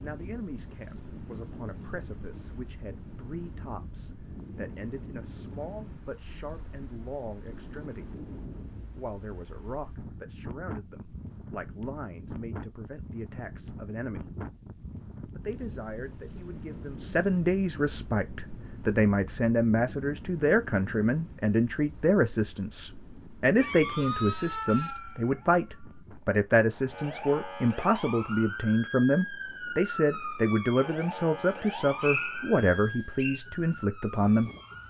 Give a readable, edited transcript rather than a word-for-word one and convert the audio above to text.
Now the enemy's camp was upon a precipice which had 3 tops that ended in a small but sharp and long extremity, while there was a rock that surrounded them, like lines made to prevent the attacks of an enemy. But they desired that he would give them 7 days' respite, that they might send ambassadors to their countrymen and entreat their assistance. And if they came to assist them, they would fight. But if that assistance were impossible to be obtained from them, they said they would deliver themselves up to suffer whatever he pleased to inflict upon them.